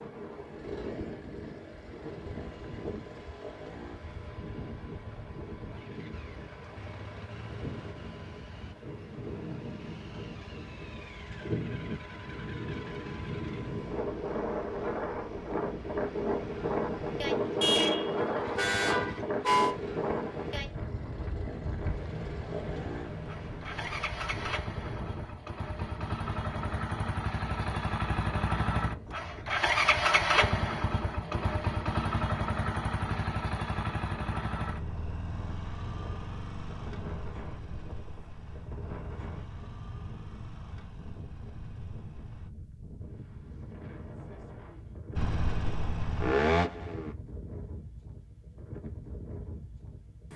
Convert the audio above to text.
(no speech)